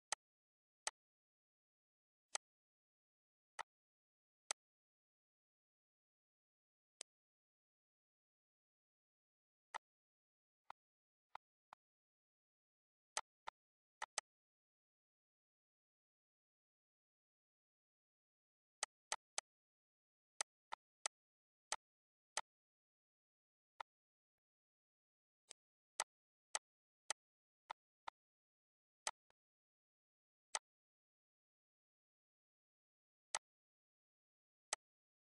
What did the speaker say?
(no speech)